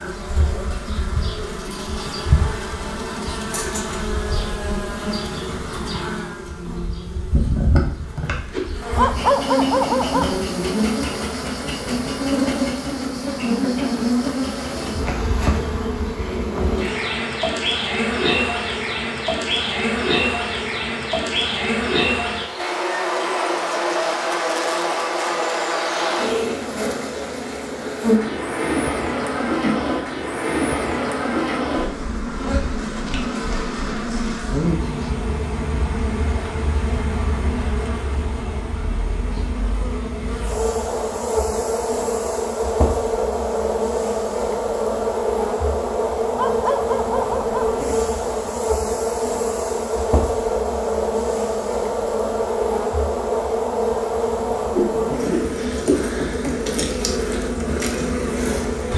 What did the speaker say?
(no speech)